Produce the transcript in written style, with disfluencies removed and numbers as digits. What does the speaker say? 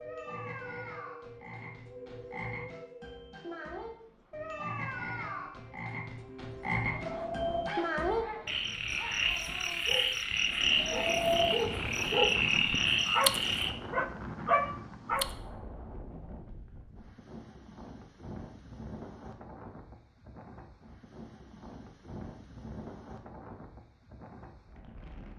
(no speech)